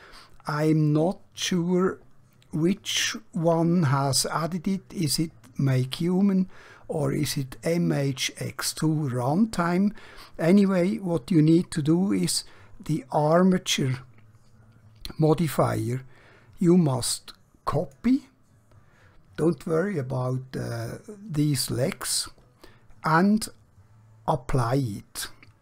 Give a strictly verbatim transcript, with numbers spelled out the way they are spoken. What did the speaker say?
I'm not sure which one has added it. Is it MakeHuman or is it M H X two runtime? Anyway, what you need to do is the armature modifier you must copy. Don't worry about uh, these legs, and apply it.